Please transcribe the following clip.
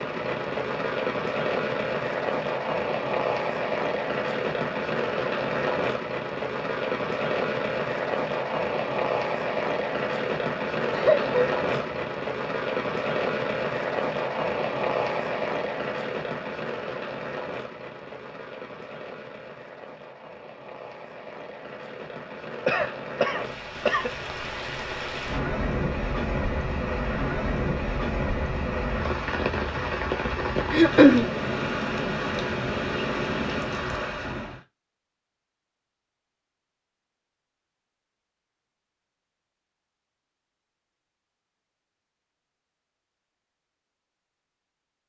(no speech)